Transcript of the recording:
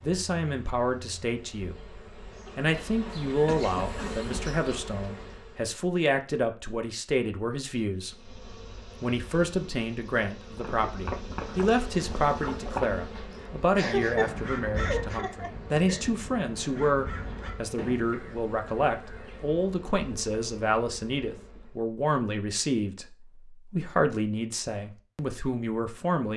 This I am empowered to state to you, and I think you will allow that Mr. Heatherstone has fully acted up to what he stated were his views when he first obtained a grant of the property. He left his property to Clara about a year after her marriage to Humphrey. Then his two friends, who were, as the reader will recollect, old acquaintances of Alice and Edith, were warmly received, we hardly need say, with whom you were formerly